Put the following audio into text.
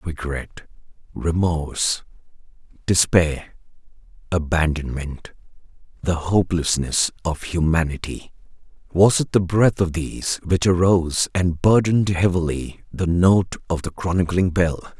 regret, remorse, despair, abandonment, the hopelessness of humanity. Was it the breath of these which arose and burdened heavily the note of the chronicling bell?